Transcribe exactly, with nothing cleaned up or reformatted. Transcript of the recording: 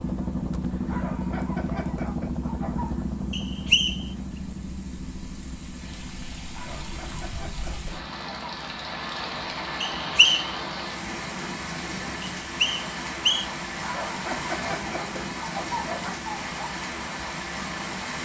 (no speech)